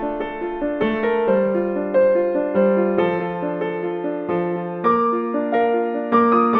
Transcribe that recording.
(no speech)